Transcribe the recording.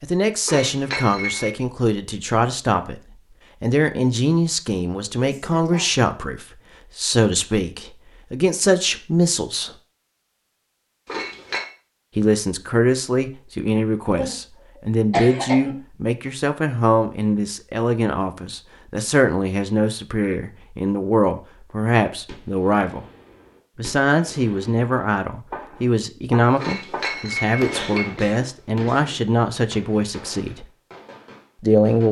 At the next session of Congress, they concluded to try to stop it, and their ingenious scheme was to make Congress shot-proof, so to speak, against such missiles. He listens courteously to any requests, and then bids you make yourself at home in this elegant office that certainly has no superior in the world, perhaps no rival. Besides, he was never idle. He was economical, his habits were the best, and why should not such a boy succeed? Dealing